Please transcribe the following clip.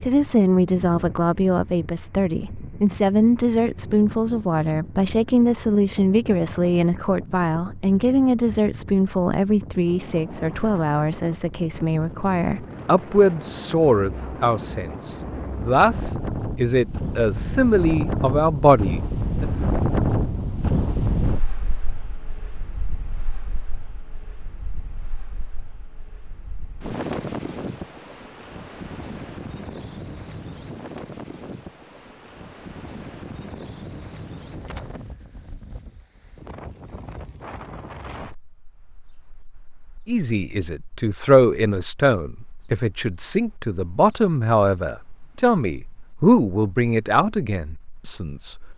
To this end, we dissolve a globule of Apis 30 in 7 dessert spoonfuls of water by shaking the solution vigorously in a quart vial and giving a dessert spoonful every 3, 6, or 12 hours as the case may require. Upward soareth our sense. Thus is it a simile of our body. Easy is it to throw in a stone. If it should sink to the bottom, however, tell me, who will bring it out again? Since